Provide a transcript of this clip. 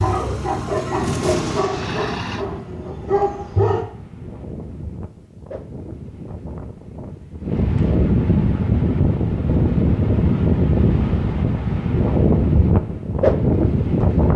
(no speech)